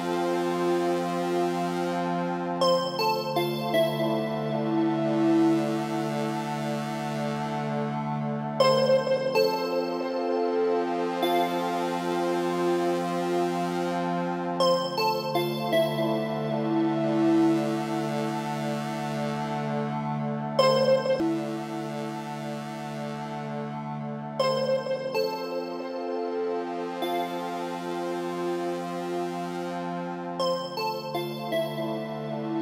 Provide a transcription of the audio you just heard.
(no speech)